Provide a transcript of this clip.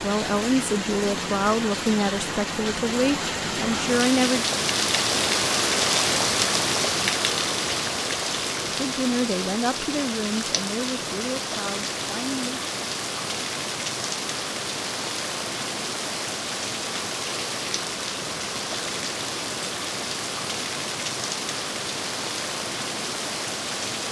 Well, Ellen, said Julia Cloud, looking at her speculatively. I'm sure I never... For dinner, they went up to their rooms, and there was Julia Cloud finally...